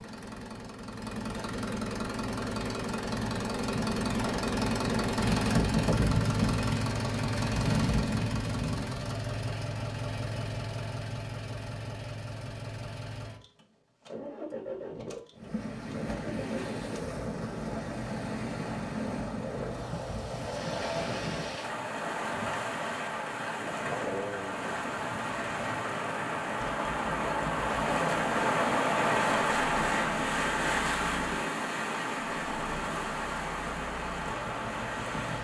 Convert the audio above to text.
(no speech)